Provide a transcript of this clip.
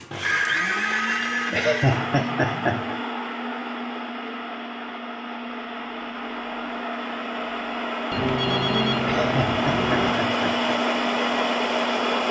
(no speech)